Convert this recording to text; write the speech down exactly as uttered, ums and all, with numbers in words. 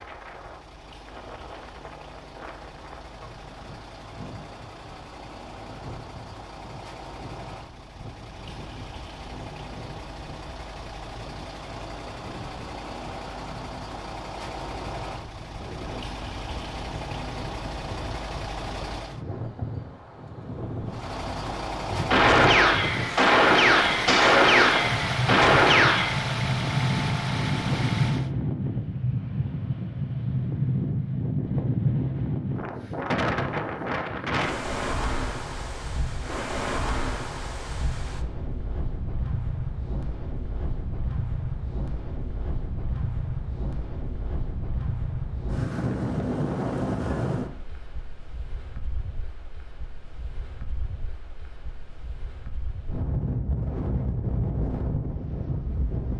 (no speech)